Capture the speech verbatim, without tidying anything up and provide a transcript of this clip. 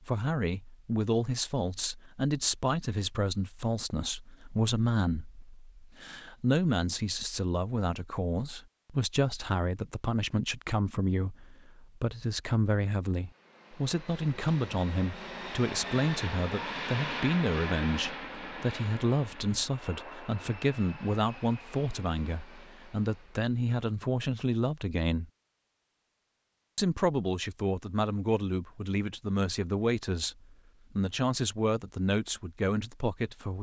For Harry, with all his faults, and in spite of his present falseness, was a man. No man ceases to love without a cause. It was just, Harry, that the punishment should come from you, but it has come very heavily. Was it not incumbent on him to explain to her that there had been no revenge, that he had loved and suffered and forgiven without one thought of anger, and that then he had unfortunately loved again? It was improbable, she thought, that Madame Gordeloup would leave it to the mercy of the waiters, and the chances were that the notes would go into the pocket for